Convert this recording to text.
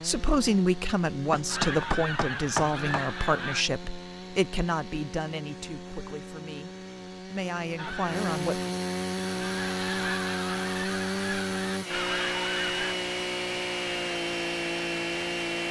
Supposing we come at once to the point of dissolving our partnership, it cannot be done any too quickly for me. May I inquire on what...